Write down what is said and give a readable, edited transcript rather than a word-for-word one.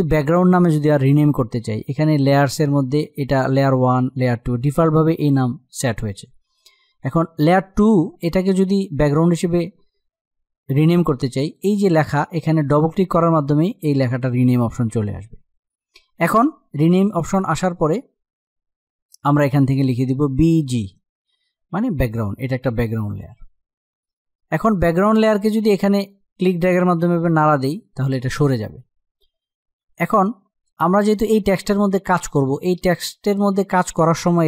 Background নামে যদি আর rename করতে চাই, এখানে লেয়ার্সের মধ্যে এটা লেয়ার 1 লেয়ার 2 ডিফল্টভাবে এই নাম সেট হয়েছে। এখন লেয়ার 2 এটাকে যদি ব্যাকগ্রাউন্ড হিসেবে রিনেম করতে চাই, এই যে লেখা এখানে ডবল ক্লিক করার মাধ্যমে এই লেখাটা রিনেম অপশন চলে আসবে। এখন রিনেম অপশন আসার পরে আমরা এখান থেকে লিখে দিব বিজি, মানে ব্যাকগ্রাউন্ড। এটা একটা ব্যাকগ্রাউন্ড লেয়ার। এখন ব্যাকগ্রাউন্ড লেয়ারকে যদি এখানে ক্লিক ড্র্যাগের মাধ্যমে নাড়া দেই তাহলে এটা সরে যাবে। এখন আমরা যেহেতু এই টেক্সটের মধ্যে কাজ করব, এই টেক্সটের মধ্যে কাজ করার সময়